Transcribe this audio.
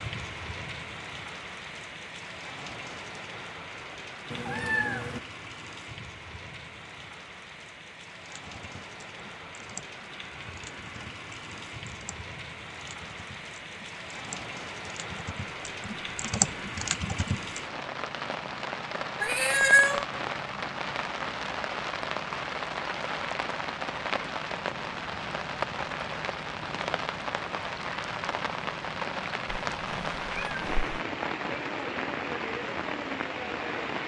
(no speech)